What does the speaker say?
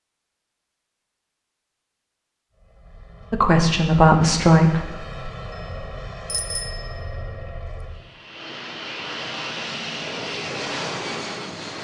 A question about the strike.